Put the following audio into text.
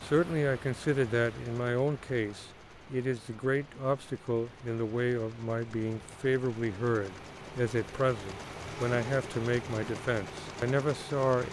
Certainly I consider that in my own case, it is the great obstacle in the way of my being favorably heard, as at present, when I have to make my defense. I never saw